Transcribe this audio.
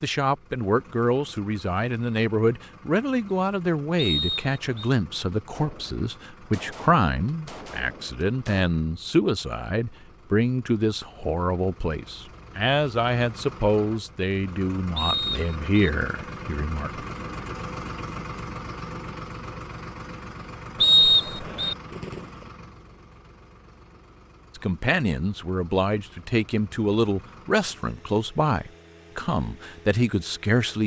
The shop and work girls who reside in the neighborhood readily go out of their way to catch a glimpse of the corpses which crime, accident, and suicide bring to this horrible place. "As I had supposed, they do not live here," he remarked. His companions were obliged to take him to a little restaurant close by. Come, that he could scarcely